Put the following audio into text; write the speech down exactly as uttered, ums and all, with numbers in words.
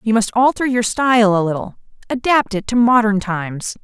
You must alter your style a little, adapt it to modern times.